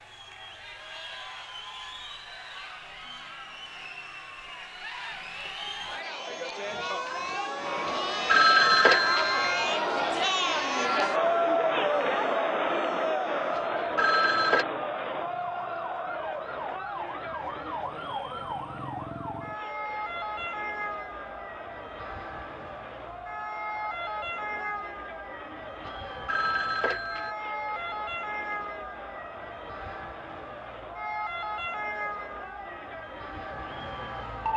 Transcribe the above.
(no speech)